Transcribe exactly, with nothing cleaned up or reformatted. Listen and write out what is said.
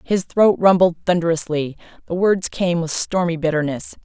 His throat rumbled thunderously. The words came with stormy bitterness.